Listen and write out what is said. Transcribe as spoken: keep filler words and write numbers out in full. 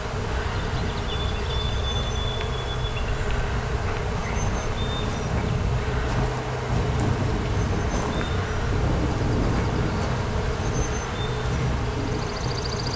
(no speech)